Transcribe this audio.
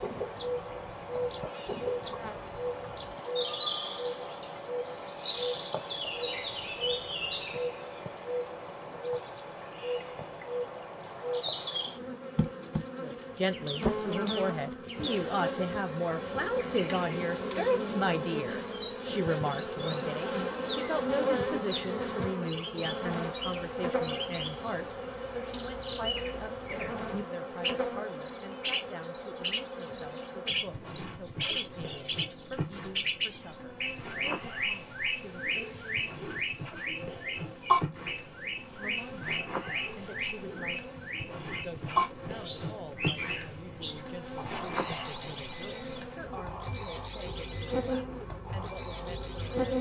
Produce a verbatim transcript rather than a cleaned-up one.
हाँ। Lift gently to your forehead. You ought to have more flounces on your skirts, my dear, she remarked one day, and she felt no disposition to renew the afternoon's conversation with Annie Hart, so she went quietly upstairs to their private parlor and sat down to amuse herself with a book until Kitty came in from eating her supper. Poor Papa! She was afraid Mamma said, and that she would like It does not sound at all like the usually gentle, sweet-tempered little girl. Her arm twirled vaguely in her lap, and what was meant for a